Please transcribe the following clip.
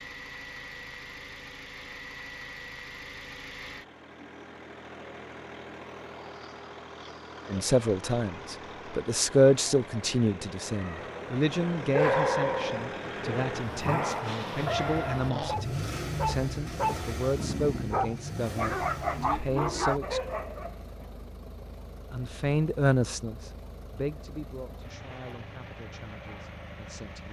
And several times, but the scourge still continued to descend. Religion gave her sanction to that intense and unquenchable animosity. Sentence was the word spoken against the government, pain so unfeigned earnestness, begged to be brought to trial on capital charges and sent to